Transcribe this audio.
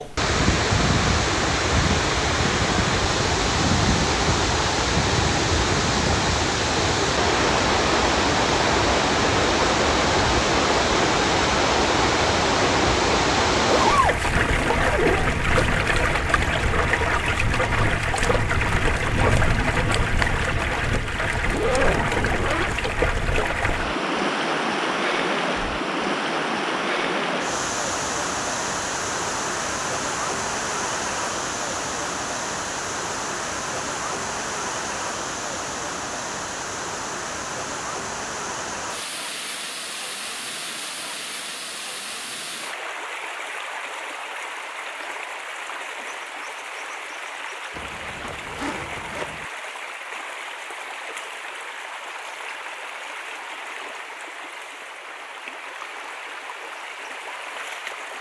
(no speech)